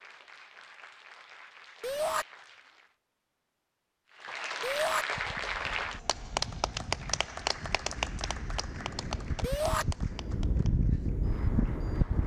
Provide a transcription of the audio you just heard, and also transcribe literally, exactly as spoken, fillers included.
(no speech)